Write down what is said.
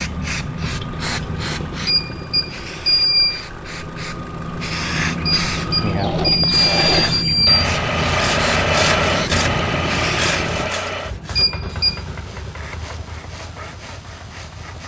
(no speech)